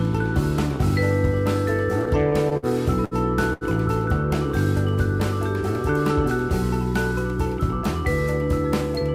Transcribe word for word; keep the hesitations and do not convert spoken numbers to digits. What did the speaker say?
(no speech)